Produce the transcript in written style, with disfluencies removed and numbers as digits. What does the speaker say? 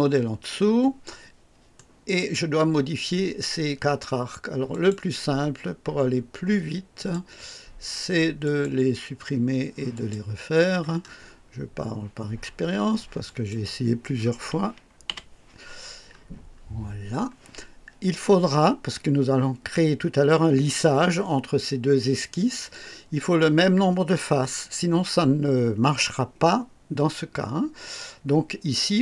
modèle en dessous. Et je dois modifier ces 4 arcs. Alors le plus simple pour aller plus vite, c'est de les supprimer et de les refaire. Je parle par expérience parce que j'ai essayé plusieurs fois. Voilà. Il faudra, parce que nous allons créer tout à l'heure un lissage entre ces deux esquisses, il faut le même nombre de faces, sinon ça ne marchera pas dans ce cas. Donc ici,